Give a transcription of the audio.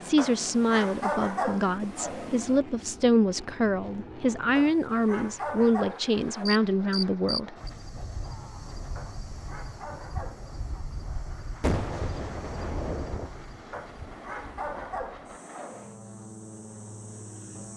Caesar smiled above the gods. His lip of stone was curled. His iron armies wound like chains round and round the world.